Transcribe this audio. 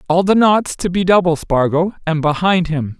all the knots to be double, Spargo, and behind him.